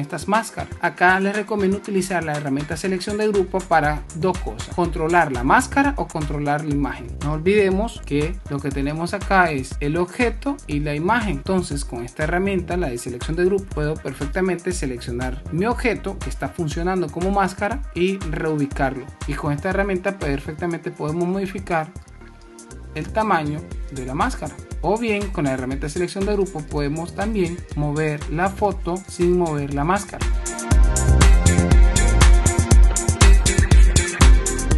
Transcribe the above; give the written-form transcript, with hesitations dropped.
estas máscaras. Acá les recomiendo utilizar la herramienta selección de grupo para dos cosas: controlar la máscara o controlar la imagen. No olvidemos que lo que tenemos acá es el objeto y la imagen. Entonces, con esta herramienta, la de selección de grupo, puedo perfectamente seleccionar mi objeto que está funcionando como máscara y reubicarlo. Y con esta herramienta perfectamente podemos modificar el tamaño de la máscara. O bien, con la herramienta de selección de grupo podemos también mover la foto sin mover la máscara.